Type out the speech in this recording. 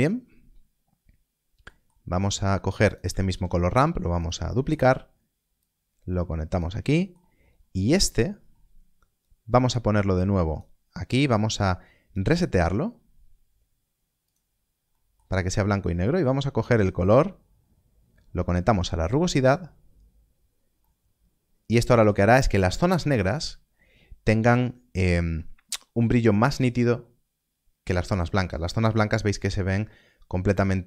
Bien. Vamos a coger este mismo color ramp, lo vamos a duplicar, lo conectamos aquí y este vamos a ponerlo de nuevo aquí, vamos a resetearlo para que sea blanco y negro y vamos a coger el color, lo conectamos a la rugosidad y esto ahora lo que hará es que las zonas negras tengan un brillo más nítido que las zonas blancas. Las zonas blancas veis que se ven completamente